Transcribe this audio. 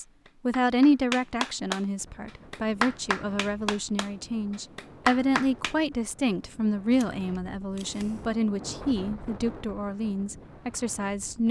without any direct action on his part, by virtue of a revolutionary change, evidently quite distinct from the real aim of the evolution, but in which he, the Duc d'Orléans, exercised